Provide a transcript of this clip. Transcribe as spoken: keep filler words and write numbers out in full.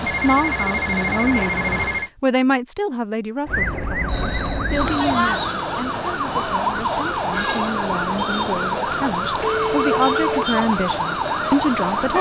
a small house in their own neighbourhood, where they might still have Lady Russell's society, still be united, and still have the pleasure of sometimes singing the lines and words of Kennish, was the object of her ambition, and to drop it